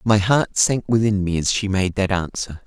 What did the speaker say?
My heart sank within me as she made that answer.